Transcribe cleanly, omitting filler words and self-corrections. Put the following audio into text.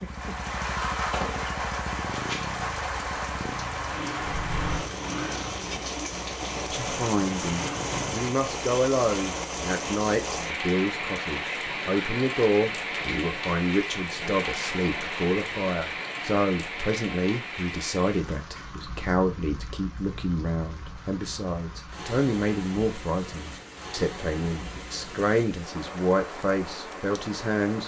You must go alone. At night, Bill's cottage. Open the door, you will find Richard's dog asleep before the fire. So, presently, he decided that it was cowardly to keep looking round, and besides, it only made him more frightened. Tip came in, exclaimed at his white face, felt his hands,